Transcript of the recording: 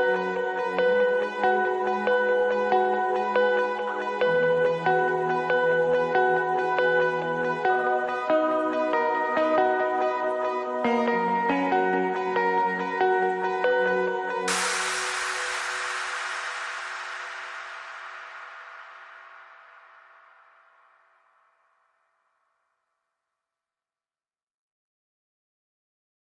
(no speech)